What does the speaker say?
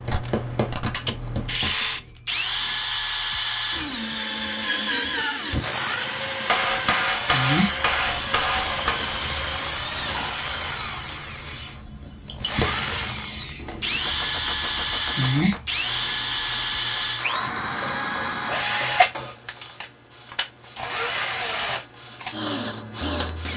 (no speech)